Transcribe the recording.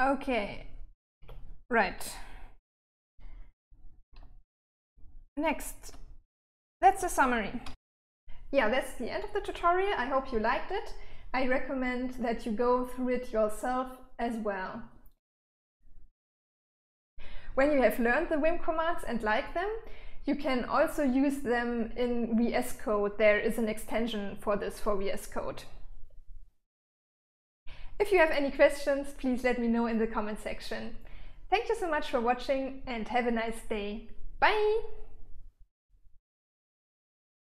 Okay, right. Next, that's the summary. Yeah, that's the end of the tutorial. I hope you liked it. I recommend that you go through it yourself as well. When you have learned the Vim commands and like them, you can also use them in VS Code. There is an extension for this for VS Code. If you have any questions, please let me know in the comment section. Thank you so much for watching and have a nice day. Bye!